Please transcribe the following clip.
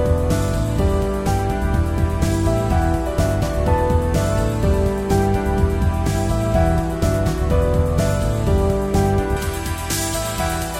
(no speech)